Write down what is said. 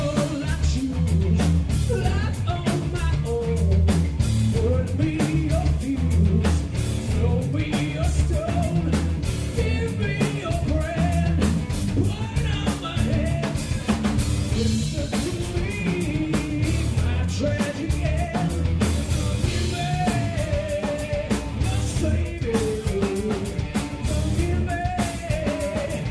(no speech)